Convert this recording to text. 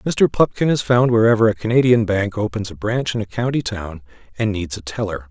Mr. Pupkin is found wherever a Canadian bank opens a branch in a county town and needs a teller.